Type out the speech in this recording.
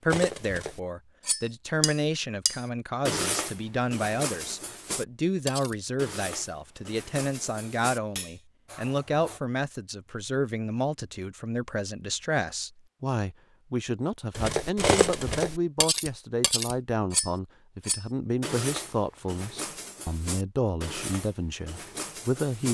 Permit, therefore, the determination of common causes to be done by others, but do thou reserve thyself to the attendance on God only, and look out for methods of preserving the multitude from their present distress. Why, we should not have had anything but the bed we bought yesterday to lie down upon, if it hadn't been for his thoughtfulness. Near Dawlish in Devonshire, whither he